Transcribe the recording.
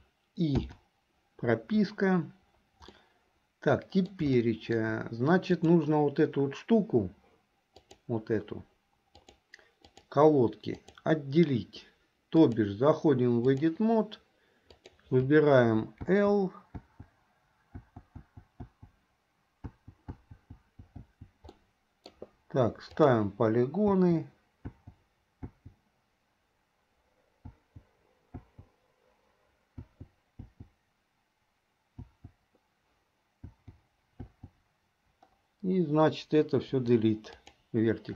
и прописка. Так, теперь, значит, нужно вот эту вот штуку, вот эту, колодки, отделить. То бишь, заходим в Edit Mode, выбираем L, так, ставим полигоны. И значит это все delete вертик.